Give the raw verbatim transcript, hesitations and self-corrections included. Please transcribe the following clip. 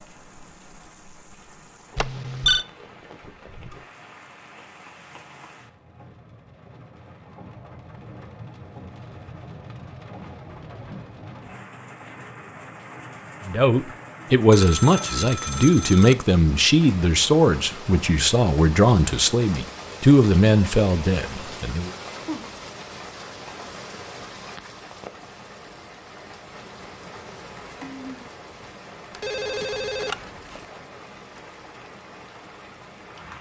Doubt. It was as much as I could do to make them sheathe their swords, which you saw were drawn to slay me. Two of the men fell dead, and they were